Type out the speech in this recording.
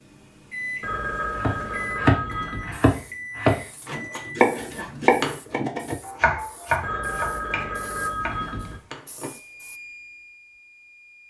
(no speech)